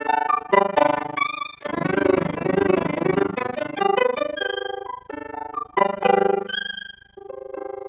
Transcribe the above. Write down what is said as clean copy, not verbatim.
(no speech)